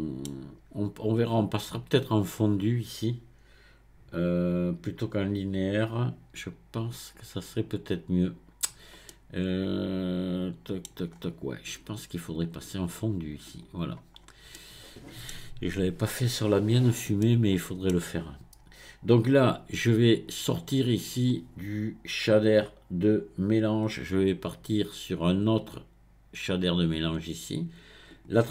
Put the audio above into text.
On verra, on passera peut-être en fondu ici, plutôt qu'en linéaire. Je pense que ça serait peut-être mieux. Toc, ouais, je pense qu'il faudrait passer en fondu ici, voilà. Et je ne l'avais pas fait sur la mienne fumée, mais il faudrait le faire. Donc là, je vais sortir ici du shader de mélange. Je vais partir sur un autre shader de mélange ici.